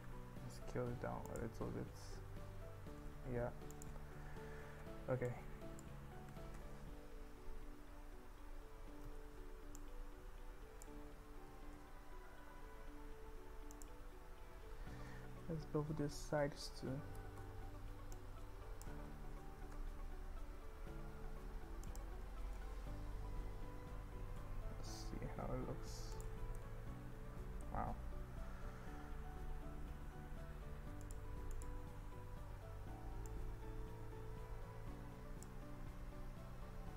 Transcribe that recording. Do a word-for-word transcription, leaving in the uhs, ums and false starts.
scale it down a little bit. Yeah. Okay. Let's build this sides too. Let's see how it looks. Wow.